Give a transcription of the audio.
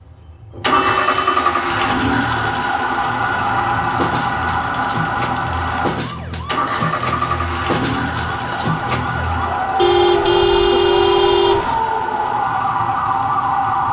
(no speech)